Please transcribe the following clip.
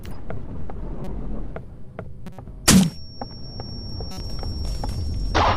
(no speech)